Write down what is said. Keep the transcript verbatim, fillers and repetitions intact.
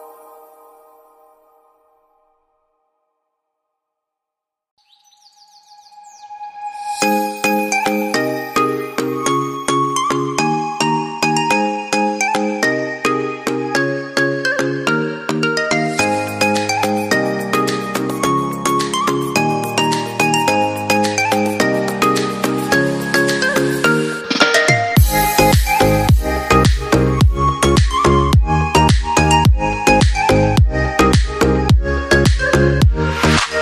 (no speech)